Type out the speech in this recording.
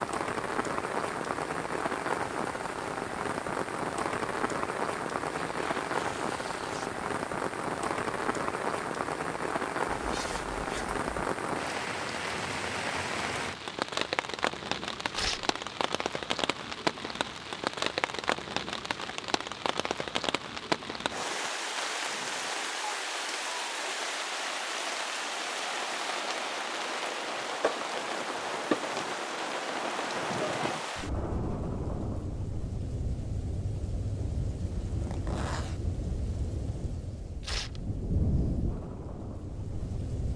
(no speech)